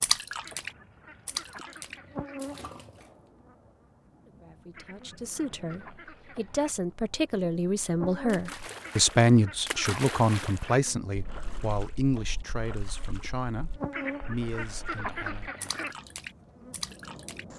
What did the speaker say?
Retouched to suit her, it doesn't particularly resemble her. The Spaniards should look on complacently while English traders from China, Mears and Hannah.